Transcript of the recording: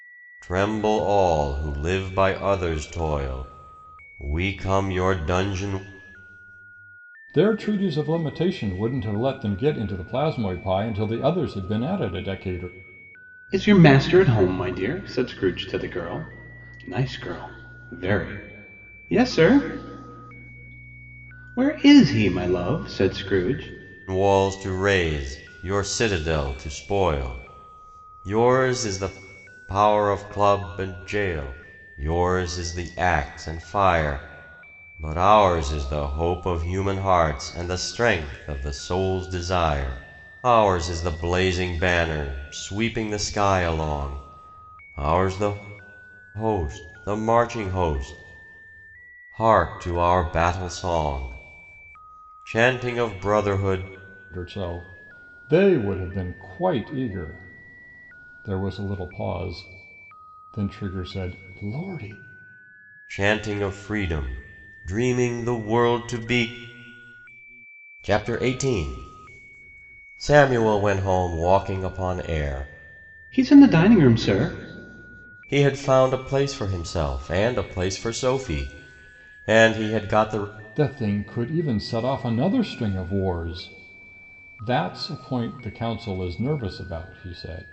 Tremble all who live by others' toil, we come your dungeon. Their treaties of limitation wouldn't have let them get into the plasmoid pie until the others had been at it a decade or... Is your master at home, my dear? Said Scrooge to the girl. Nice girl. Very. Yes, sir. Where is he, my love? Said Scrooge. Walls to raise, your citadel to spoil. Yours is the power of club and jail. Yours is the axe and fire. But ours is the hope of human hearts and the strength of the soul's desire. Ours is the blazing banner sweeping the sky along. Ours the host, the marching host. Hark to our battle song, chanting of brotherhood. Or so. They would have been quite eager. There was a little pause. Then Trigger said, Lordy. Chanting of freedom, dreaming the world to be. Chapter 18. Samuel went home walking upon air. He's in the dining room, sir. He had found a place for himself and a place for Sophie. And he had got the... That thing could even set off another string of wars. That's a point the council is nervous about, he said.